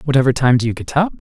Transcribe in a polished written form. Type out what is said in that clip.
Whatever time do you get up?